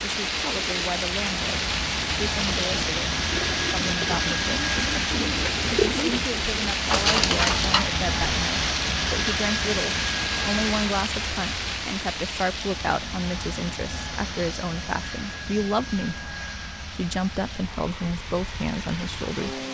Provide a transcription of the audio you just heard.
This is probably why the landlord, Stephen Gillespie, something about the book, he seemed to have given up all idea of going to bed that night, but he drank little, only 1 glass of punch, and kept a sharp lookout on Mitch's interests, after his own fashion. "You love me." She jumped up and held both hands on his shoulders.